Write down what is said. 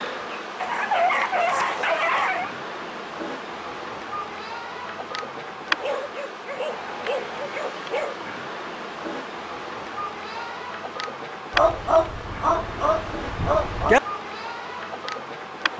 Go.